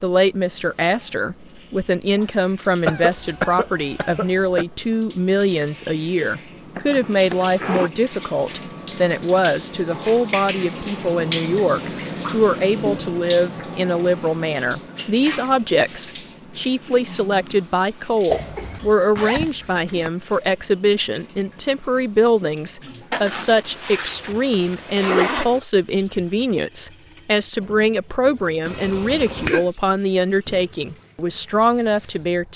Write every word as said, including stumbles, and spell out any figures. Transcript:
The late Mister Astor, with an income from invested property of nearly two millions a year, could have made life more difficult than it was to the whole body of people in New York who were able to live in a liberal manner. These objects, chiefly selected by Cole, were arranged by him for exhibition in temporary buildings of such extreme and repulsive inconvenience as to bring opprobrium and ridicule upon the undertaking. It was strong enough to bear